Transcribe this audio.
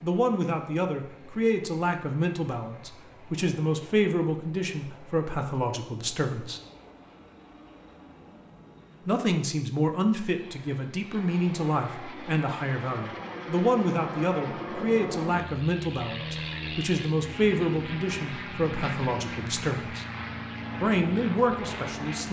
The one without the other creates a lack of mental balance, which is the most favorable condition for a pathological disturbance. Nothing seems more unfit to give a deeper meaning to life and a higher value. The one without the other creates a lack of mental balance, which is the most favorable condition for a pathological disturbance. The brain may work especially slowly.